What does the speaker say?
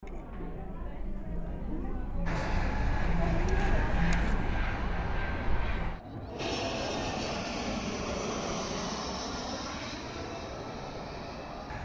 (no speech)